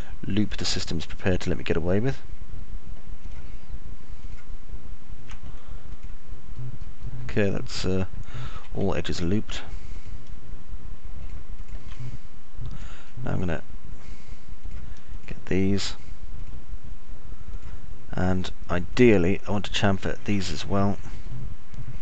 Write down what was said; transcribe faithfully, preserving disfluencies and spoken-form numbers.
loop the system's prepared to let me get away with. Okay, that's uh, all edges looped. Now I'm going to get these, and ideally I want to chamfer these as well.